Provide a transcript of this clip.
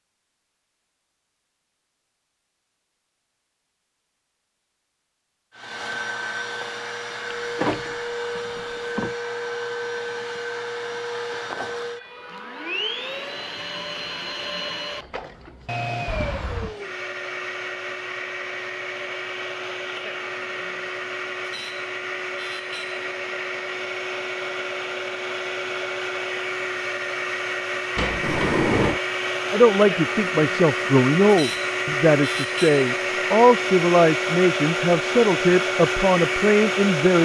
I don't like to think myself growing old. That is to say, all civilized nations have settled it upon a plain and very